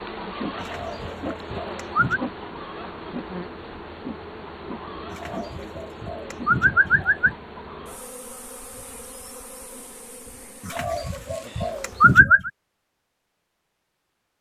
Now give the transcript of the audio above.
(no speech)